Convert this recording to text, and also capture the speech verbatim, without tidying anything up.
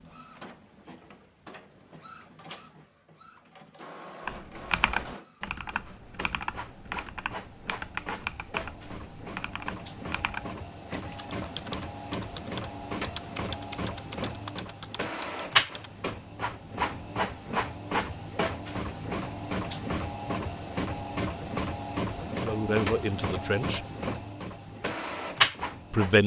Over into the trench, prevent